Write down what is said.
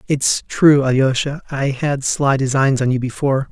It's true, Alyosha. I had sly designs on you before.